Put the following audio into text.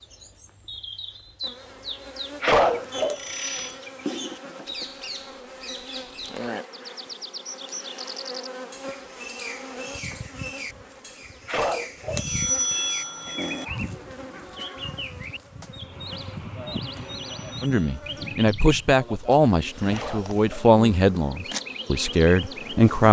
Alright. Under me, and I pushed back with all my strength to avoid falling headlong. I was scared and crouched.